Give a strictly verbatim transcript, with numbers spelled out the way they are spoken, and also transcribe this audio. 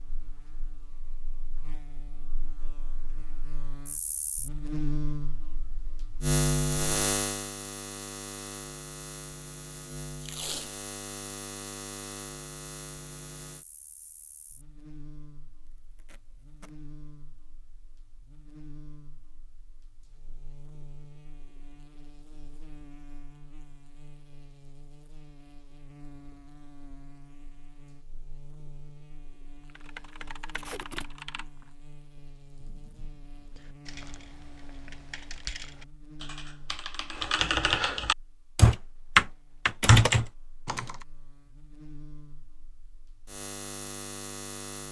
(no speech)